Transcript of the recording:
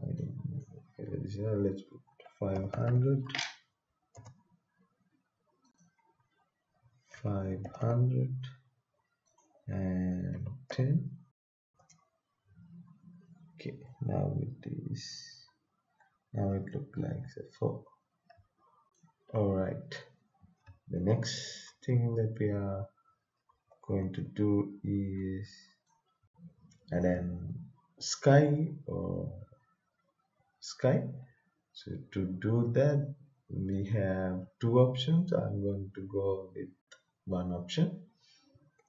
let's put 500. And 10. Okay, now with this, now it looks like a 4. Alright, the next thing that we are going to do is add an sky or sky. So to do that, we have two options. I'm going to go with one option.